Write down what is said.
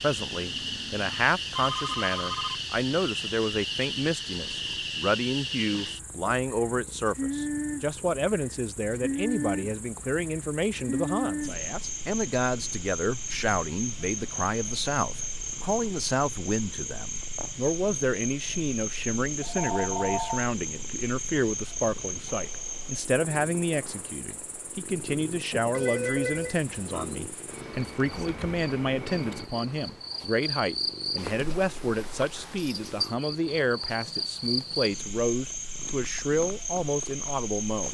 Presently, in a half-conscious manner, I noticed that there was a faint mistiness, ruddy in hue, lying over its surface. Just what evidence is there that anybody has been clearing information to the Hans, I asked. And the gods together, shouting, made the cry of the south, calling the south wind to them. Nor was there any sheen of shimmering disintegrator rays surrounding it to interfere with the sparkling sight. Instead of having me executed, he continued to shower luxuries and attentions on me, and frequently commanded my attendance upon him. Great height, and headed westward at such speed that the hum of the air past its smooth plates rose to a shrill, almost inaudible moan.